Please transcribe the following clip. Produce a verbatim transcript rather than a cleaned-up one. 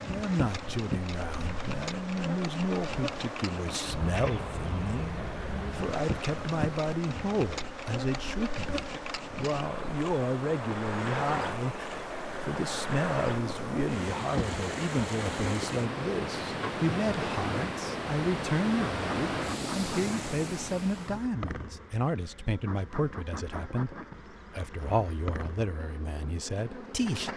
I'm not turning round, madam, and there's no particular smell from me, for I've kept my body whole, as it should be, while you're regularly high, for the smell is really horrible, even for a place like this. We met hearts. I return your vote. I'm here to play the seven of diamonds. An artist painted my portrait as it happened. After all, you are a literary man, you said. Tish,